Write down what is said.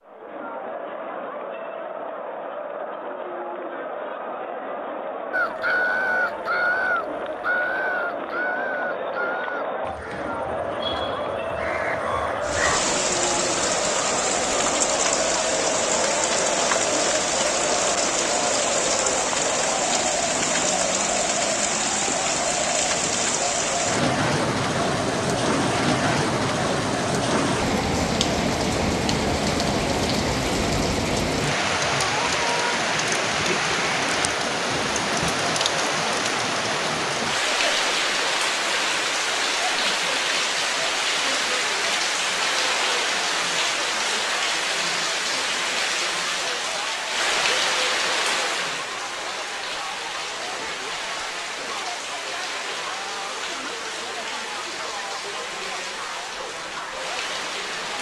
(no speech)